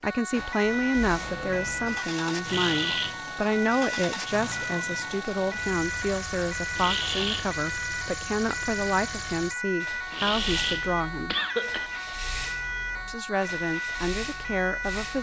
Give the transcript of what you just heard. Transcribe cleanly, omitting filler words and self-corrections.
I can see plainly enough that there is something on his mind, but I know it just as a stupid old hound feels there is a fox in the cover, but cannot for the life of him see how he should draw him. Residence under the care of a